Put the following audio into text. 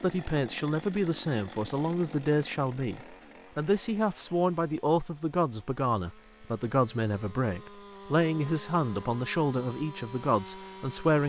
that he paints shall never be the same for so long as the days shall be, and this he hath sworn by the oath of the gods of Pegana, that the gods may never break, laying his hand upon the shoulder of each of the gods, and swearing